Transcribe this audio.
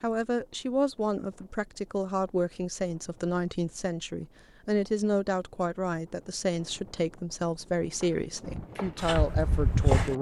However, she was one of the practical, hard-working saints of the 19th century, and it is no doubt quite right that the saints should take themselves very seriously. Futile effort toward the